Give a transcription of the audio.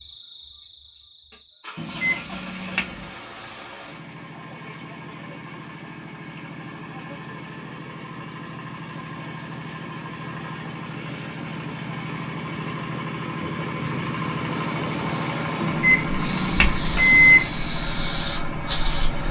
(no speech)